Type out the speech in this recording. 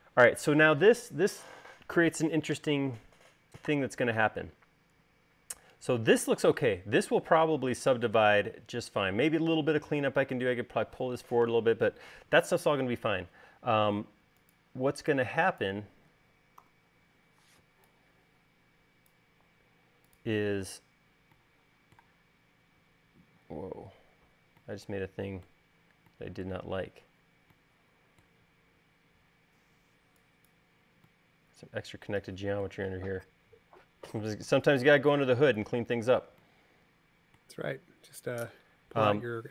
All right, so now this creates an interesting thing that's going to happen. So this looks okay. This will probably subdivide just fine. Maybe a little bit of cleanup I can do. I could probably pull this forward a little bit, but that stuff's all going to be fine. What's going to happen is, whoa, I just made a thing that I did not like. Some extra connected geometry under here. Sometimes you gotta go under the hood and clean things up. That's right. Just pull out your